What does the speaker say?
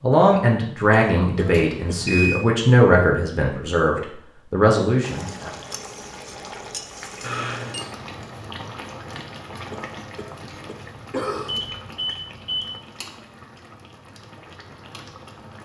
A long and dragging debate ensued, of which no record has been preserved. The resolution